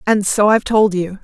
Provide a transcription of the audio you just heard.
And so I've told you.